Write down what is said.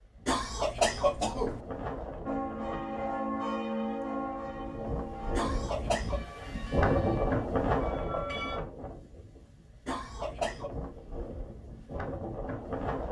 (no speech)